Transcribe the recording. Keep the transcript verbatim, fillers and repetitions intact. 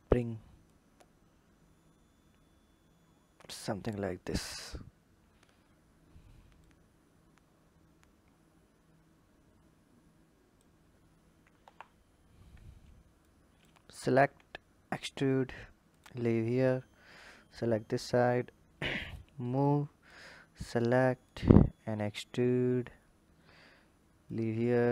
spring, something like this. Select extrude, leave here, select this side, move, select and extrude, leave here.